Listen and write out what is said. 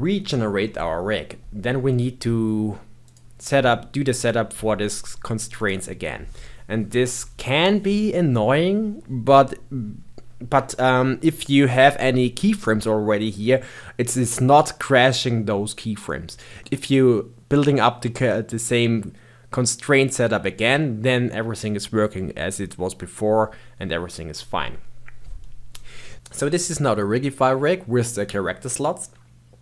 regenerate our rig, then we need to do the setup for this constraints again. And this can be annoying, but if you have any keyframes already here, it's not crashing those keyframes. If you're building up the same constraint setup again, then everything is working as it was before and everything is fine. So this is now the Rigify rig with the character slots.